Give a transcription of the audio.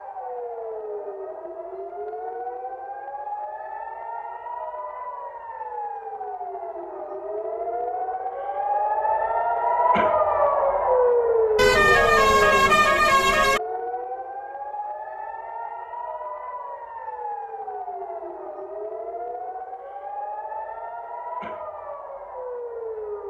(no speech)